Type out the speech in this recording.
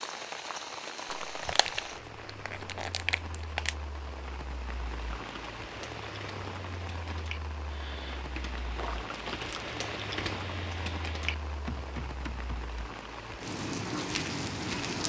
(no speech)